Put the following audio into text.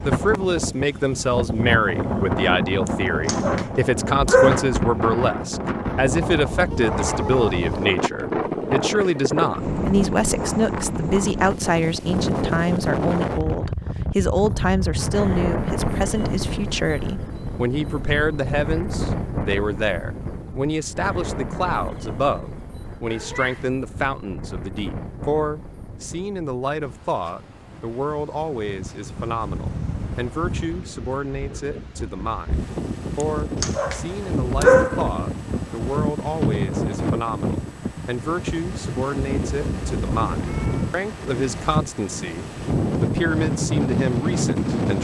The frivolous make themselves merry with the ideal theory, if its consequences were burlesque, as if it affected the stability of nature. It surely does not. In these Wessex nooks, the busy outsider's ancient times are only old. His old times are still new, his present is futurity. When he prepared the heavens, they were there. When he established the clouds above, when he strengthened the fountains of the deep. For, seen in the light of thought, the world always is phenomenal, and virtue subordinates it to the mind. For, seen in the light of thought, the world always is phenomenal, and virtue subordinates it to the mind. The strength of his constancy, the pyramids seem to him recent and